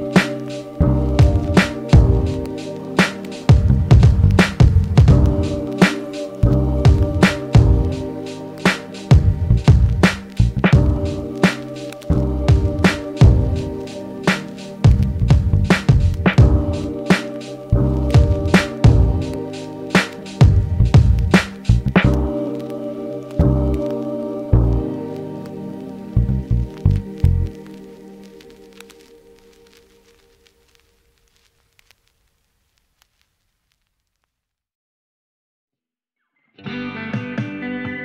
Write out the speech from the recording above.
(no speech)